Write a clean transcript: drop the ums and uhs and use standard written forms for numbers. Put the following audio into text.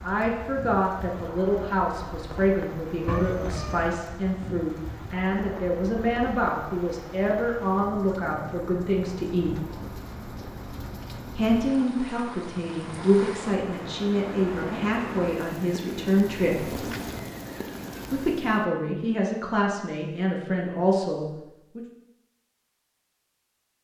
I forgot that the little house was fragrant with the odor of spice and fruit, and that there was a man about who was ever on the lookout for good things to eat. Panting and palpitating with excitement, she met Abram halfway on his return trip. With the cavalry, he has a classmate and a friend also,